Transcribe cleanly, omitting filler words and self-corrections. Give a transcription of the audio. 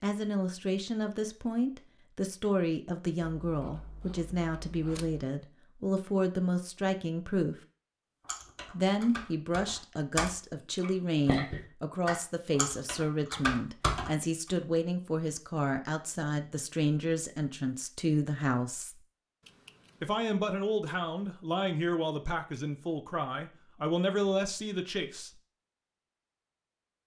As an illustration of this point, the story of the young girl, which is now to be related, will afford the most striking proof. Then he brushed a gust of chilly rain across the face of Sir Richmond as he stood waiting for his car outside the stranger's entrance to the house. If I am but an old hound, lying here while the pack is in full cry, I will nevertheless see the chase.